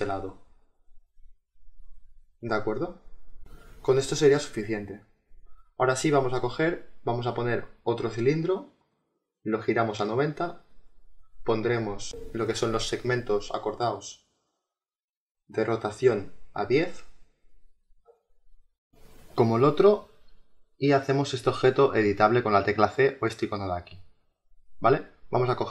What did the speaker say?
lado. ¿De acuerdo? Con esto sería suficiente. Ahora sí vamos a poner otro cilindro, lo giramos a 90, pondremos lo que son los segmentos acordados de rotación a 10, como el otro, y hacemos este objeto editable con la tecla C o este icono de aquí. ¿Vale? Vamos a coger